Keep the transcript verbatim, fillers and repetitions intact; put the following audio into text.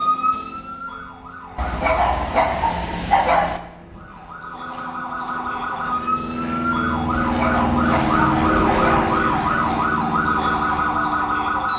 (no speech)